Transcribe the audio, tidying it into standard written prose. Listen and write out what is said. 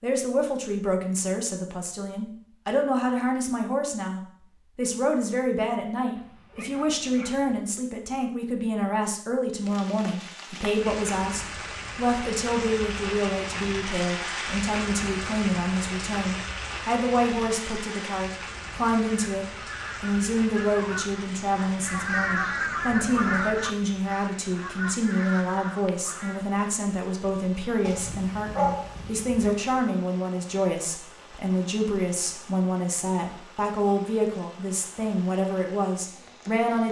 "There's the whiffle-tree broken, sir," said the postilion. "I don't know how to harness my horse now. This road is very bad at night. If you wish to return and sleep at Tank, we could be in Arras early tomorrow morning." He paid what was asked, left the tilbury with the wheelwright to be retailed, intending to reclaim it on his return, had the white horse put to the cart, climbed into it, and resumed the road which he had been traveling since morning. Fantine, without changing her attitude, continued in a loud voice, and with an accent that was both imperious and heartrending. "These things are charming when one is joyous, and lugubrious when one is sad. That old vehicle, this thing, whatever it was, ran on its